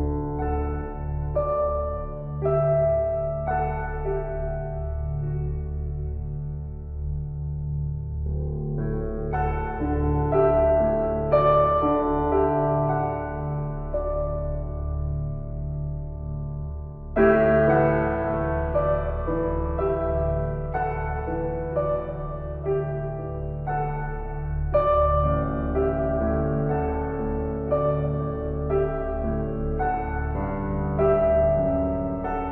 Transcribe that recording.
(no speech)